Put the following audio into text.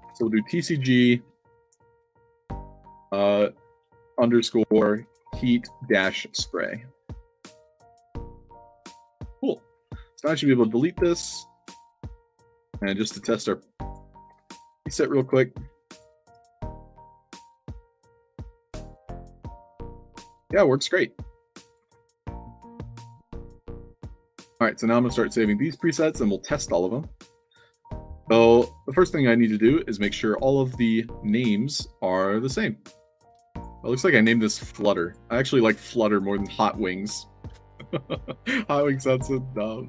So we'll do TCG underscore heat dash spray. Cool. So now I should be able to delete this. And just to test our preset real quick. Yeah, it works great. All right, so now I'm gonna start saving these presets and we'll test all of them. So the first thing I need to do is make sure all of the names are the same. It looks like I named this Flutter. I actually like Flutter more than Hot Wings. Hot Wings sounds so dumb.